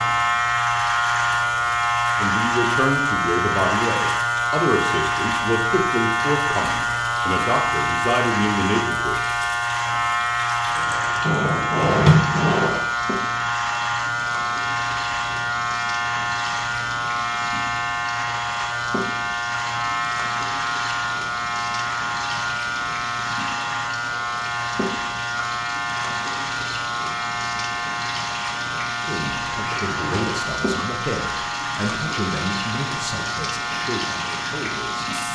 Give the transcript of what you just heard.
When we return to where the body lay, other assistants were quickly forthcoming, and a doctor residing in the neighborhood. And touching them to make it such that it should have their shoulders.